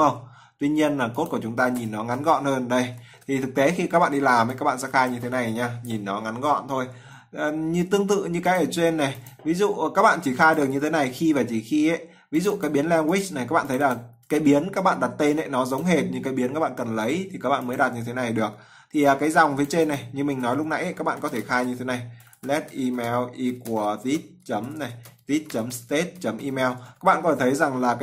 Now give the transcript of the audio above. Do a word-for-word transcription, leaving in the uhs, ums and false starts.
không? Tuy nhiên là cốt của chúng ta nhìn nó ngắn gọn hơn đây. Thì thực tế khi các bạn đi làm ấy, các bạn sẽ khai như thế này nha, nhìn nó ngắn gọn thôi. À, như tương tự như cái ở trên này, ví dụ các bạn chỉ khai được như thế này khi và chỉ khi ấy. Ví dụ cái biến language này, các bạn thấy là cái biến các bạn đặt tên ấy nó giống hệt như cái biến các bạn cần lấy thì các bạn mới đặt như thế này được. Thì à, cái dòng phía trên này như mình nói lúc nãy ấy, các bạn có thể khai như thế này, let email equal this chấm này, this chấm state chấm email. Các bạn có thể thấy rằng là